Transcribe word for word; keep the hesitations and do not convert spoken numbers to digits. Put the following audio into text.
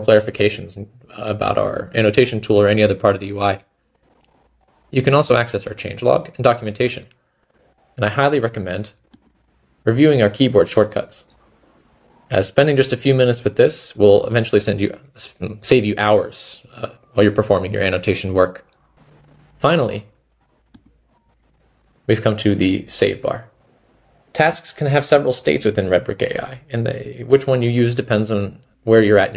clarifications about our annotation tool or any other part of the U I. You can also access our changelog and documentation, and I highly recommend reviewing our keyboard shortcuts, as spending just a few minutes with this will eventually send you, save you hours uh, while you're performing your annotation work. Finally, we've come to the save bar. Tasks can have several states within Redbrick A I, and they, which one you use depends on where you're at in